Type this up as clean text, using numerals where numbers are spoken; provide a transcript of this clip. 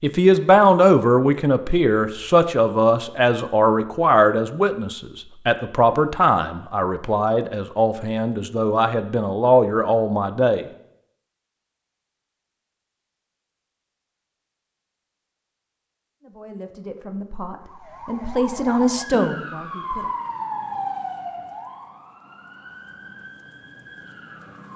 If he is bound over, we can appear, such of us as are required as witnesses, at the proper time," I replied, as offhand as though I had been a lawyer all my day. The boy lifted it from the pot and placed it on a stone while he put it.